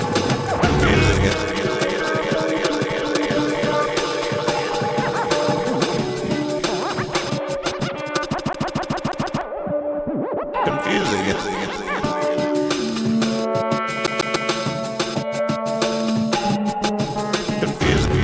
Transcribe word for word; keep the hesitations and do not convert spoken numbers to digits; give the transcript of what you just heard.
(no speech)